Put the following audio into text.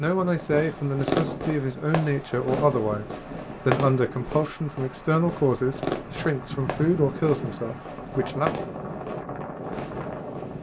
No one, I say, from the necessity of his own nature or otherwise, than under compulsion from external causes, shrinks from food or kills himself, which latter